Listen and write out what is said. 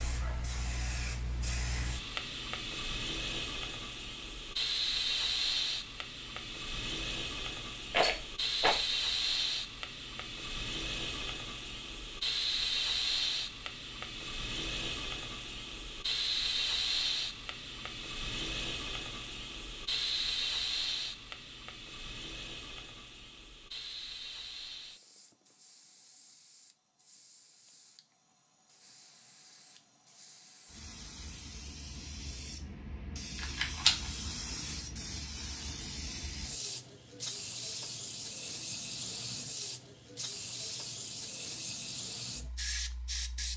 (no speech)